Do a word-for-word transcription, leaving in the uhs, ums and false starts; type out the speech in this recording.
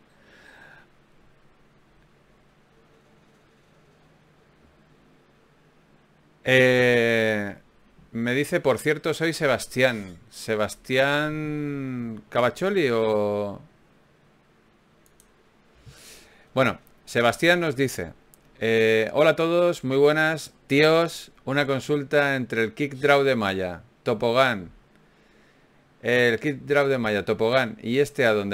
Eh, me dice, por cierto, soy Sebastián. ¿Sebastián Cavacholi o...? Bueno, Sebastián nos dice, eh, hola a todos, muy buenas, tíos. Una consulta entre el Kick Draw de Maya, Topogán. El Kick Draw de Maya, Topogán y este addon